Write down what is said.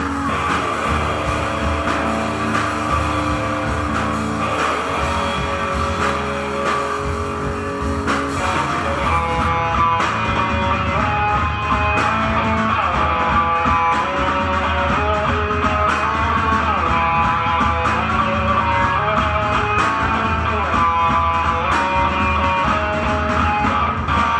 (no speech)